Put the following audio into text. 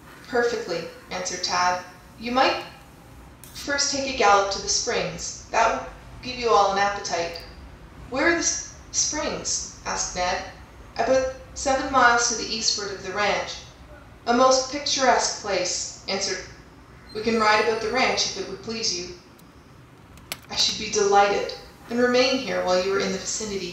"Perfectly," answered Tad. "You might first take a gallop to the springs. That will give you all an appetite." "Where are the springs?" asked Ned. "About 7 miles to the eastward of the ranch. A most picturesque place," answered. "We can ride about the ranch if it would please you." "I should be delighted, and remain here while you are in the vicinity.